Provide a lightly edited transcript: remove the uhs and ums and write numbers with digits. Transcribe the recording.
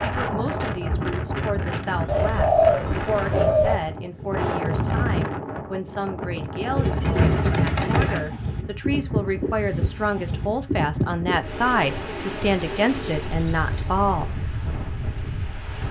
with most of these routes toward the southwest, for, he said, in 40 years' time, when some great gale is blowing from that quarter, the trees will require the strongest holdfast on that side to stand against it and not fall.